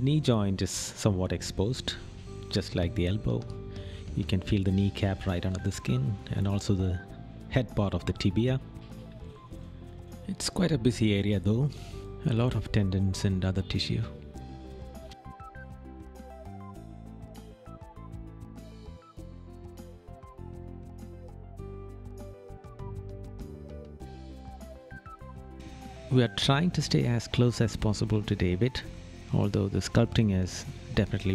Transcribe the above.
Knee joint is somewhat exposed, just like the elbow. You can feel the kneecap right under the skin and also the head part of the tibia. It's quite a busy area though, a lot of tendons and other tissue. We are trying to stay as close as possible to David, although the sculpting is definitely